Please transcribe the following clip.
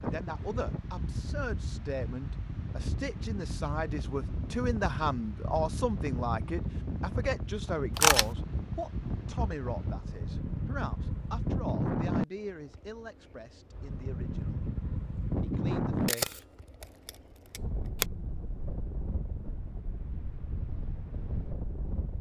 Then that other absurd statement, a stitch in the side is worth 2 in the hand, or something like it. I forget just how it goes. What Tommy rot that is. Perhaps, after all, the idea is ill expressed in the original. He cleaned the fish.